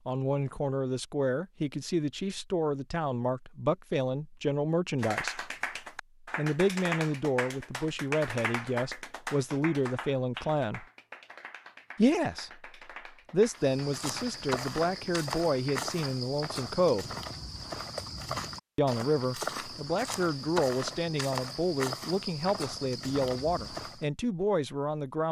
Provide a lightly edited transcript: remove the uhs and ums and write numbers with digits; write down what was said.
On one corner of the square, he could see the chief store of the town marked Buck Phelan General Merchandise. And the big man in the door with the bushy redhead, he guessed, was the leader of the Phelan clan. Yes! This, then, was the sister of the black-haired boy he had seen in the Lonesome Cove. Beyond the river, a black-haired girl was standing on a boulder looking helplessly at the yellow water, and two boys were on the ground